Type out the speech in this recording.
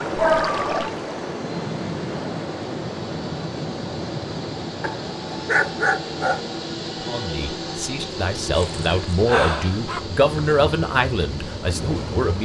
Seest thyself without more ado, governor of an island, as though it were a